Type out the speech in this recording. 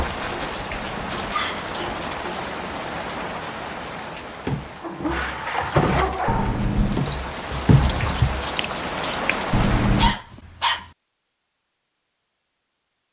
(no speech)